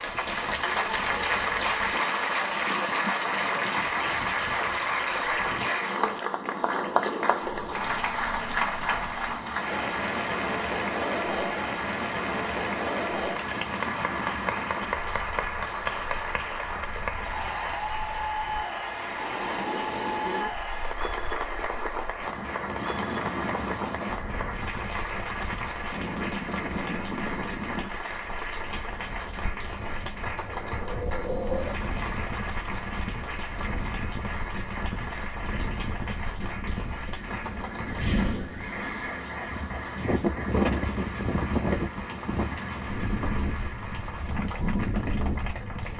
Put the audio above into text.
(no speech)